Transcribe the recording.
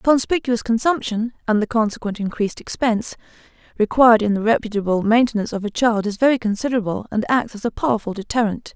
Conspicuous consumption, and the consequent increased expense required in the reputable maintenance of a child is very considerable and acts as a powerful deterrent.